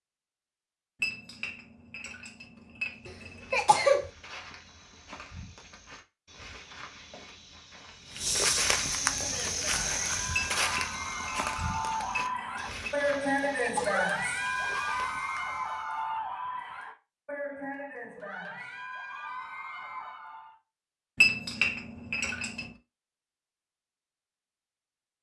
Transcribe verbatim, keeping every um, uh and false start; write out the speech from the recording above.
Candidates match. Player candidates match.